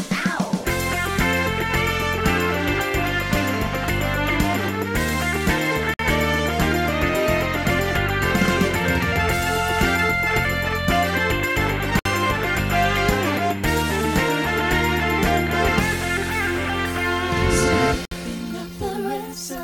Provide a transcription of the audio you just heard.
(no speech)